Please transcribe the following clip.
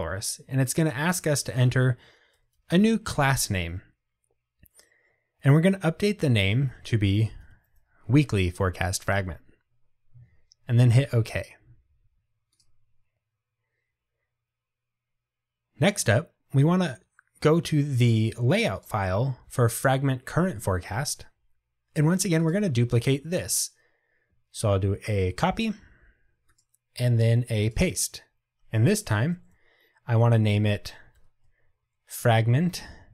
for us, and it's going to ask us to enter a new class name. And we're going to update the name to be Weekly Forecast Fragment, and then hit OK. Next up, we want to go to the layout file for Fragment Current Forecast. And once again, we're going to duplicate this. So I'll do a copy and then a paste. And this time I want to name it Fragment